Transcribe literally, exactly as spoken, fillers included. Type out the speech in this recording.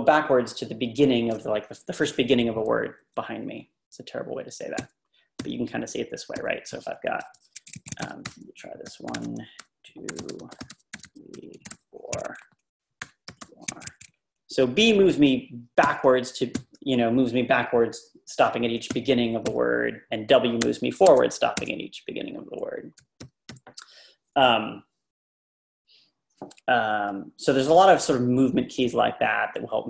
backwards to the beginning of the, like the, the first beginning of a word behind me. It's a terrible way to say that, but you can kind of see it this way, right? So if I've got, um, let me try this, one, two, three, four, four. So B moves me backwards to, you know, moves me backwards, stopping at each beginning of the word, and W moves me forward, stopping at each beginning of the word. Um, um, so there's a lot of sort of movement keys like that that will help